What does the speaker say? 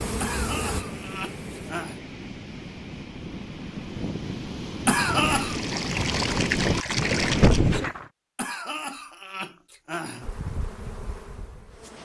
(no speech)